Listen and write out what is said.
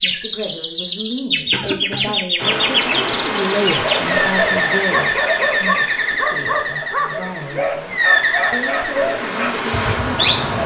Mr. Gregory was leaning over the barrier and lay it on the outer door.